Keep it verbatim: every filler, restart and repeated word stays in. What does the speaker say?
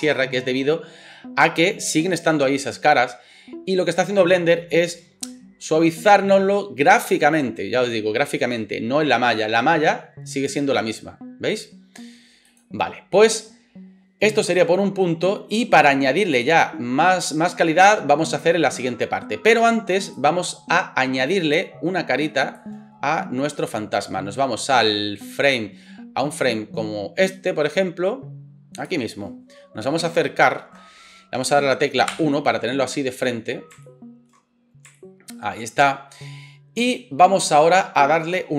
sierra, que es debido a que siguen estando ahí esas caras, y lo que está haciendo Blender es suavizárnoslo gráficamente, ya os digo, gráficamente, no en la malla. La malla sigue siendo la misma, ¿veis? Vale, pues esto sería por un punto, y para añadirle ya más, más calidad vamos a hacer en la siguiente parte. Pero antes vamos a añadirle una carita a nuestro fantasma. Nos vamos al frame, a un frame como este, por ejemplo, aquí mismo. Nos vamos a acercar, vamos a dar la tecla uno para tenerlo así de frente. Ahí está. Y vamos ahora a darle un